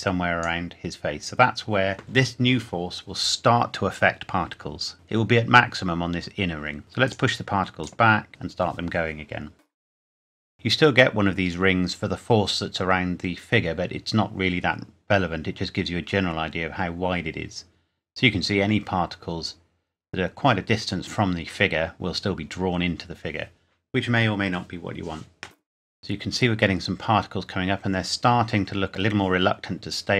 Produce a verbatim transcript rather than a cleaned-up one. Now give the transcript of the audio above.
somewhere around his face. So that's where this new force will start to affect particles. It will be at maximum on this inner ring. So let's push the particles back and start them going again. You still get one of these rings for the force that's around the figure, but it's not really that relevant. It just gives you a general idea of how wide it is. So you can see any particles that are quite a distance from the figure will still be drawn into the figure, which may or may not be what you want. So you can see we're getting some particles coming up, and they're starting to look a little more reluctant to stay